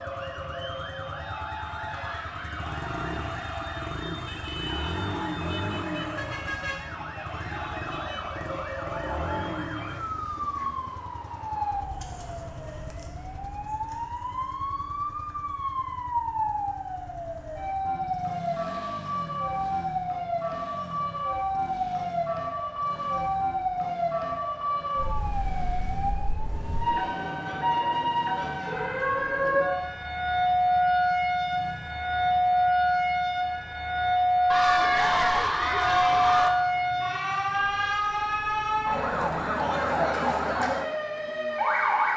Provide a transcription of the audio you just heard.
(no speech)